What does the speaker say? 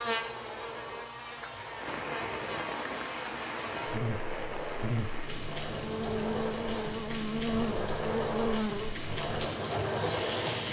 (no speech)